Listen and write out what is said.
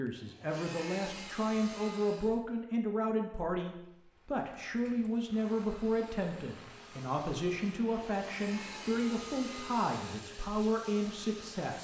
is ever the last triumph over a broken and routed party, but surely was never before attempted in opposition to a faction during the full tide of its power and success.